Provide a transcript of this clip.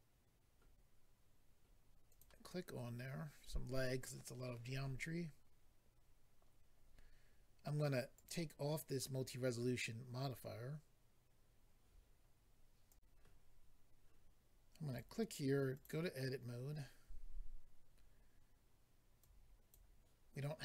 Click on there. Some lag because it's a lot of geometry. I'm going to take off this multi-resolution modifier. I'm going to click here, go to edit mode. We don't